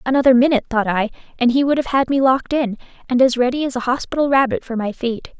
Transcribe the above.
Another minute, thought I, and he would have had me locked in, and as ready as a hospital rabbit for my fate.